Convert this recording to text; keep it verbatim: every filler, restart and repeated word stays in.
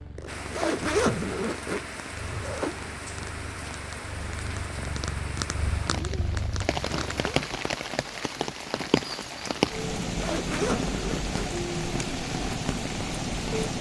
(no speech)